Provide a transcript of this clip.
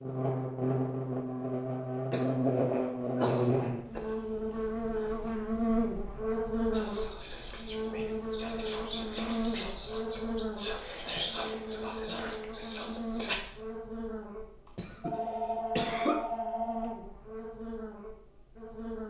(no speech)